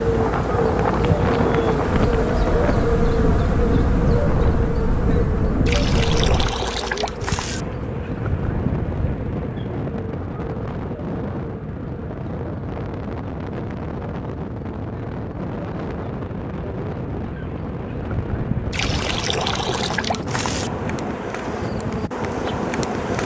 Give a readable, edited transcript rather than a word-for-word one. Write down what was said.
(no speech)